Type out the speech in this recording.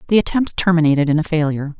The attempt terminated in a failure.